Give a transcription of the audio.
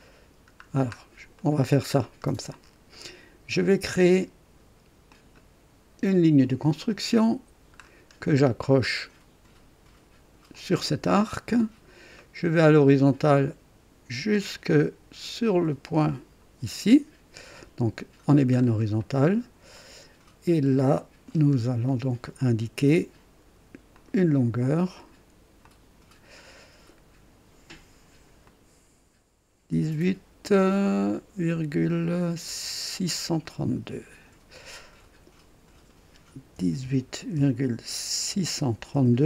Alors, on va faire ça comme ça. Je vais créer une ligne de construction que j'accroche sur cet arc. Je vais à l'horizontale jusque sur le point ici. Donc, on est bien horizontal. Et là, nous allons donc indiquer une longueur 18,632. 18,632.